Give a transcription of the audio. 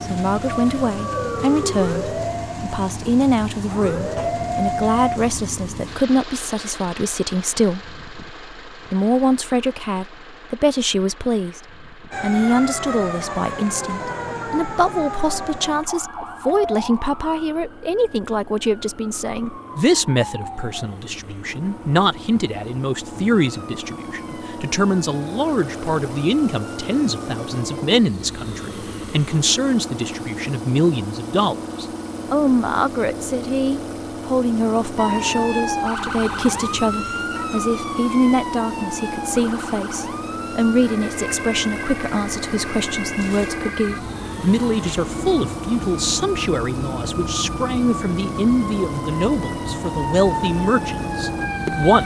So Margaret went away and returned, and passed in and out of the room in a glad restlessness that could not be satisfied with sitting still. The more wants Frederick had, the better she was pleased, and he understood all this by instinct. And above all possible chances, avoid letting Papa hear anything like what you have just been saying. This method of personal distribution, not hinted at in most theories of distribution, determines a large part of the income of tens of thousands of men in this country, and concerns the distribution of millions of dollars. "Oh, Margaret," said he, holding her off by her shoulders after they had kissed each other, as if even in that darkness he could see her face, and read in its expression a quicker answer to his questions than words could give. The Middle Ages are full of futile, sumptuary laws which sprang from the envy of the nobles for the wealthy merchants. At once